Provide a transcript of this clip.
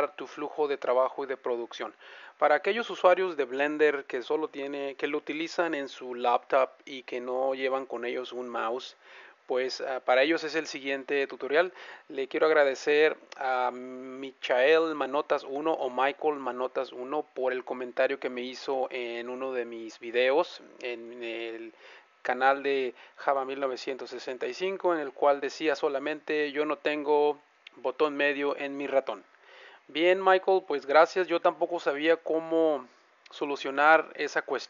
tu flujo de trabajo y de producción. Para aquellos usuarios de Blender que que lo utilizan en su laptop y que no llevan con ellos un mouse, pues para ellos es el siguiente tutorial. Le quiero agradecer a Michael Manotas 1 o Michael Manotas 1 por el comentario que me hizo en uno de mis videos en el canal de Java 1965, en el cual decía solamente: yo no tengo botón medio en mi ratón. Bien, Michael, pues gracias. Yo tampoco sabía cómo solucionar esa cuestión.